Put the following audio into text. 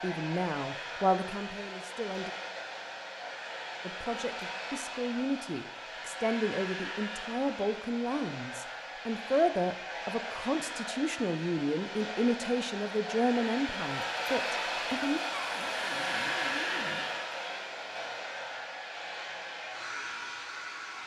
Even now, while the campaign is still under the project of fiscal unity extending over the entire Balkan lands, and further of a constitutional union in imitation of the German Empire. But even